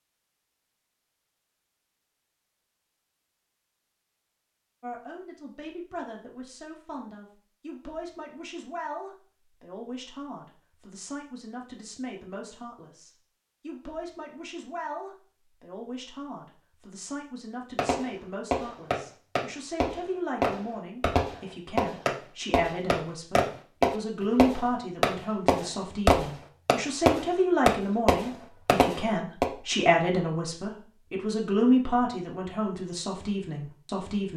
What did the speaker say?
Our own little baby brother that we're so fond of. You boys might wish as well." They all wished hard, for the sight was enough to dismay the most heartless. "You boys might wish as well." They all wished hard, for the sight was enough to dismay the most heartless. "You shall say whatever you like in the morning, if you can," she added in a whisper. It was a gloomy party that went home to the soft evening. "You shall say whatever you like in the morning, if you can," she added in a whisper. It was a gloomy party that went home through the soft evening.